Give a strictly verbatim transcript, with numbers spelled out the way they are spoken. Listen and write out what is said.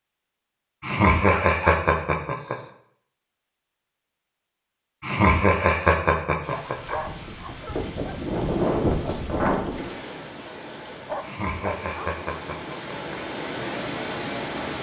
(no speech)